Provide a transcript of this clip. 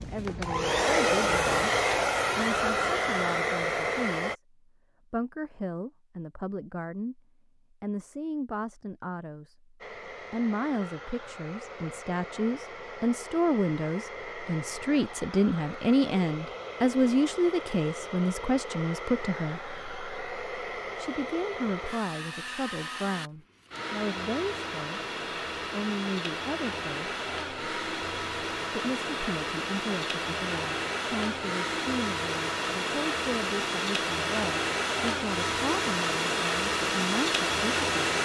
Everybody was very good with them, and we saw such a lot of wonderful things. Bunker Hill, and the Public Garden, and the Seeing Boston Autos, and miles of pictures, and statues, and store windows, and streets that didn't have any end, as was usually the case when this question was put to her. She began her reply with a troubled frown. Now if those folks only knew the other folks... But Mr. Pendleton interrupted with a laugh, trying to explain the whole fair distribution of wealth was not a problem in his mind, but a massive difficulty.